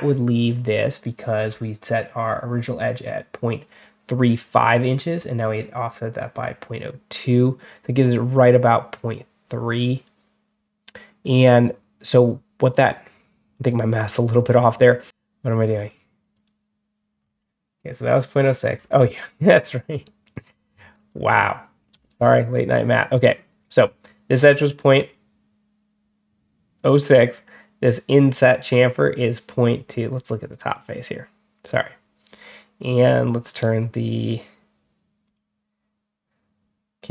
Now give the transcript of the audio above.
would leave this because we set our original edge at 0.35 inches, and now we offset that by 0.02. That gives it right about 0.3. And so what that, I think my math's a little bit off there. What am I doing? Okay, so that was 0.06. Oh yeah, that's right. Wow. Sorry, late night math. Okay, so this edge was 0.06. This inset chamfer is 0.2. Let's look at the top face here. Sorry. And let's turn the